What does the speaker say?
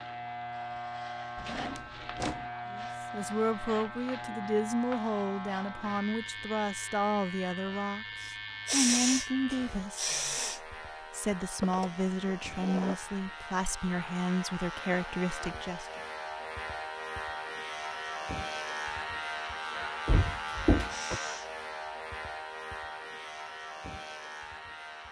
As were appropriate to the dismal hole down upon which thrust all the other rocks. "And anything, Davis," said the small visitor tremulously, clasping her hands with her characteristic gesture.